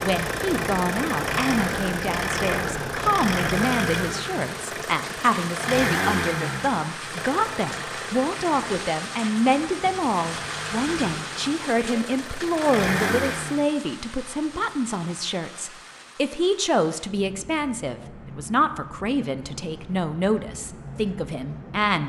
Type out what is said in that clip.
When he'd gone out, Anna came downstairs, calmly demanded his shirts, and, having the slavey under her thumb, got them, walked off with them, and mended them all. One day she heard him imploring the little slavey to put some buttons on his shirts. If he chose to be expansive, it was not for Craven to take no notice. Think of him, and